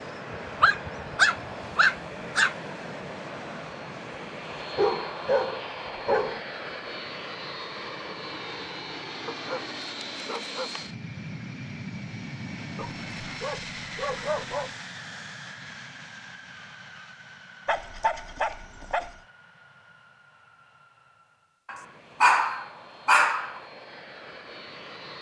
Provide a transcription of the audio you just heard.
(no speech)